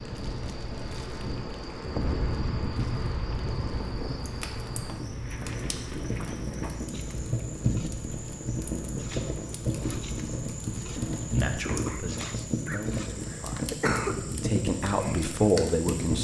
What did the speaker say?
Taken out before they were